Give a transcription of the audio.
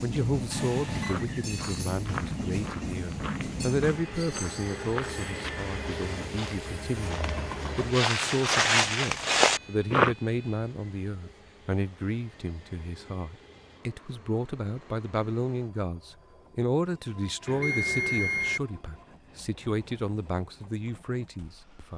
When Jehovah saw that the wickedness of man was great in the earth, and that every purpose in the thoughts of his heart was only evil continually, it was a source of regret, that he had made man on the earth, and it grieved him to his heart. It was brought about by the Babylonian gods in order to destroy the city of Shuripan, situated on the banks of the Euphrates.